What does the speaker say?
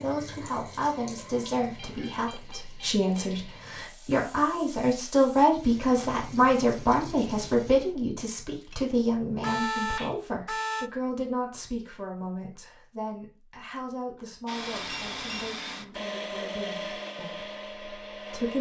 Those who help others deserve to be helped," she answered. "Your eyes are still red because that miser Barney has forbidden you to speak to the young man from Clover." The girl did not speak for a moment, then held out the small loaf and some bacon intended for the dinner, and took